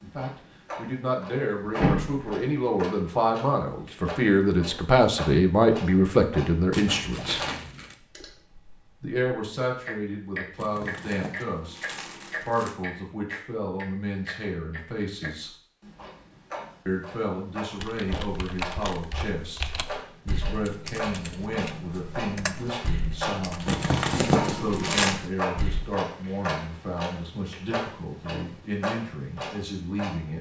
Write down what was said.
In fact, we did not dare bring our swooper any lower than 5 miles, for fear that its capacity might be reflected in their instruments. The air was saturated with a cloud of damp dust, particles of which fell on the men's hair and faces. His beard fell in disarray over his hollow chest. His breath came and went with a thin, blistering sound, as though the damp air of this dark morning found as much difficulty in entering as in leaving it.